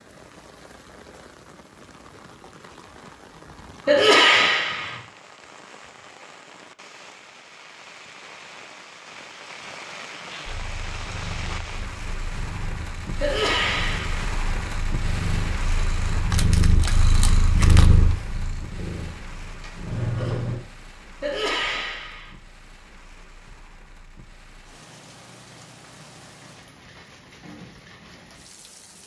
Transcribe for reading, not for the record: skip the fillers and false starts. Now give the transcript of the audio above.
(no speech)